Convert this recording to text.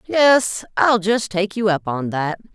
Yes, I'll just take you up on that.